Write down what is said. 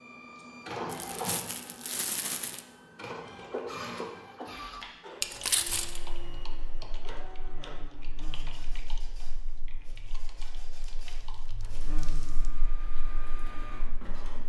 (no speech)